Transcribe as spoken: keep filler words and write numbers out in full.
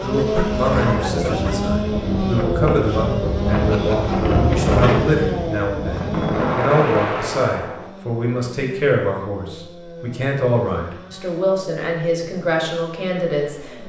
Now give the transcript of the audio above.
Well, and your sisters and son, we will cover them up and will walk. We shall have a living now and then. And I'll walk beside, for we must take care of our horse. We can't all ride. Mister Wilson and his congressional candidates